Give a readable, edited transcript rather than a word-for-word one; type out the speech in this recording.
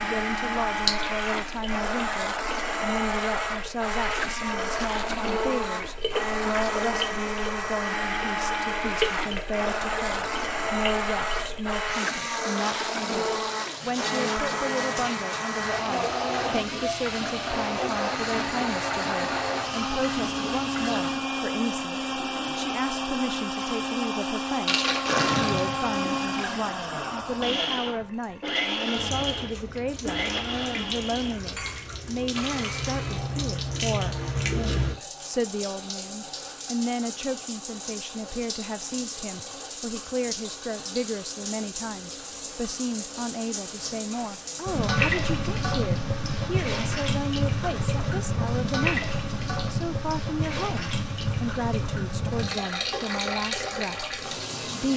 get into lodgings for a little time in the winter, and then we let ourselves out to some of the small town theatres, where all the rest of the year we're going from feast to feast and from fair to fair. No rest, no comfort, not a bit." When she had put her little bundle under her arm, thanked the servants of Pine Pond for their kindness to her, and protested once more her innocence, she asked permission to take leave of her friends, the old farmer and his wife, at the late hour of night, in the solitude of the graveyard, and her loneliness made Mary start with fear. "Poor thing!" said the old man, and then a choking sensation appeared to have seized him, for he cleared his throat vigorously many times, but seemed unable to say more. "Oh, how did you get here? Here in so lonely a place, at this hour of the night, so far from your home?" "In gratitude towards them till my last breath.